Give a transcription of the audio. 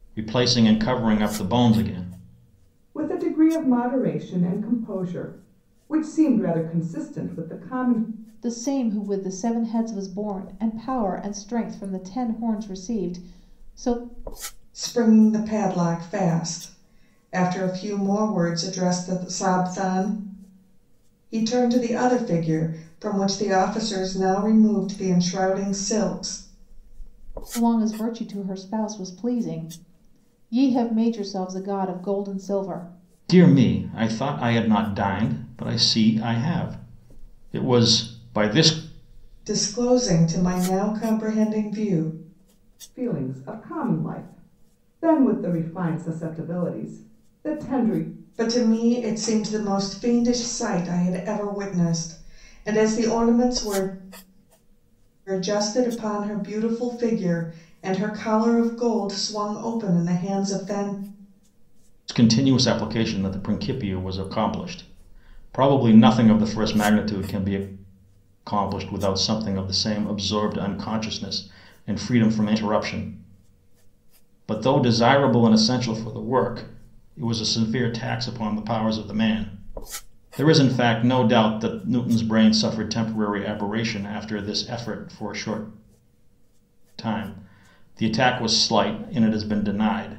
replacing and covering up the bones again. With a degree of moderation and composure, which seemed rather consistent with the common... The same who with the 7 heads was born, and power and strength from the 10 horns received, so... Springing the padlock fast, after a few more words addressed to Sabthan, he turned to the other figure, from which the officers now removed the enshrouding silks. So long as virtue to her spouse was pleasing, ye have made yourselves a god of gold and silver. Dear me, I thought I had not dined, but I see I have. It was by this... Disclosing to my now comprehending view feelings of common life, then with the refined susceptibilities, the tender... But to me it seemed the most fiendish sight I had ever witnessed, and as the ornaments were adjusted upon her beautiful figure, and her collar of gold swung open in the hands of continuous application that the Principia was accomplished. Probably nothing of the first magnitude can be accomplished without something of the same absorbed unconsciousness and freedom from interruption. But though desirable and essential for the work, it was a severe tax upon the powers of the man. There is, in fact, no doubt that Newton's brain suffered temporary aberration after this effort for a short time. The attack was slight, and it has been denied.